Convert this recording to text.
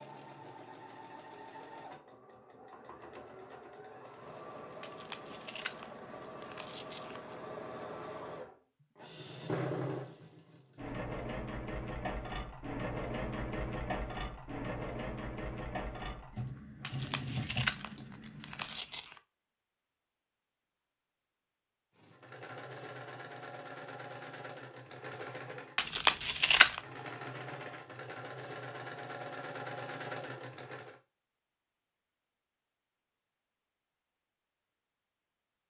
(no speech)